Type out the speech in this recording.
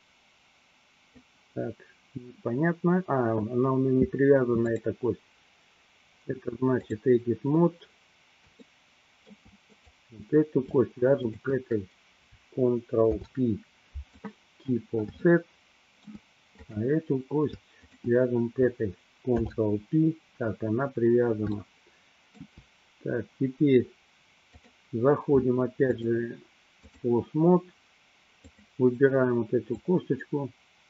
Так, непонятно. Она у меня не привязана, эта кость. Это значит Edit Mode. Вот эту кость вяжем к этой. Ctrl-P. Keep Offset. А эту кость вяжем к этой. Ctrl-P. Так, она привязана. Так, теперь заходим опять же в Close Mode. Выбираем вот эту косточку.